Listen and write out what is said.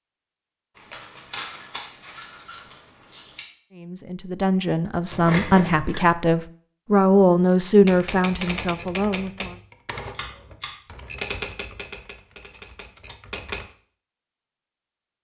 Into the dungeon of some unhappy captive. Raoul no sooner found himself alone with one.